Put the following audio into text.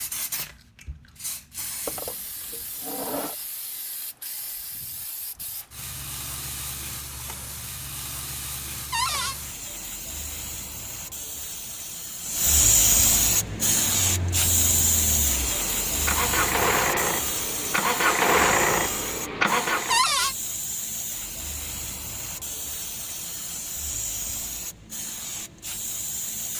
(no speech)